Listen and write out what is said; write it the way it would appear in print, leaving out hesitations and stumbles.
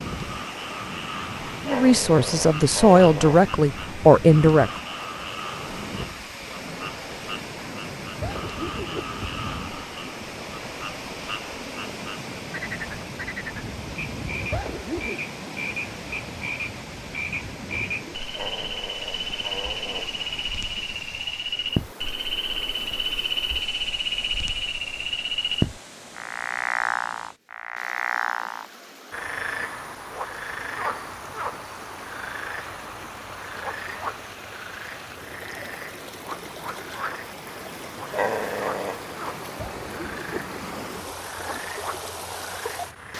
resources of the soil directly or indirectly.